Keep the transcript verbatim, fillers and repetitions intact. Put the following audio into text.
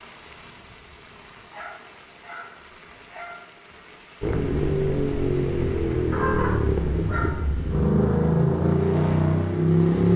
(no speech)